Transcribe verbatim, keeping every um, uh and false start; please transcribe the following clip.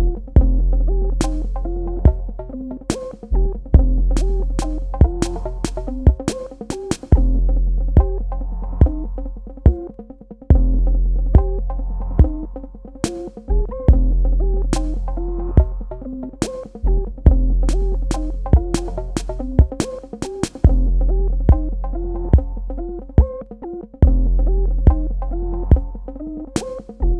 (no speech)